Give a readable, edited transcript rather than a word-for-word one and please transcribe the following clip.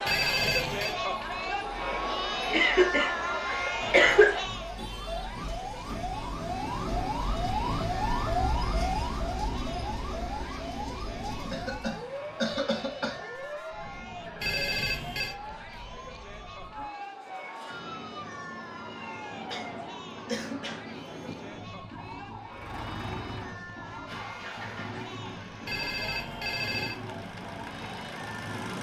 (no speech)